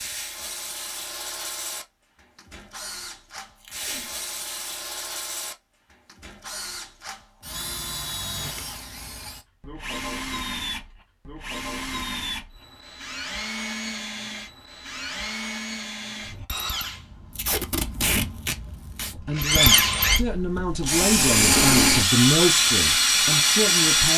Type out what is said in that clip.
And then certain amount of labour on the balance of the mill string and certain repair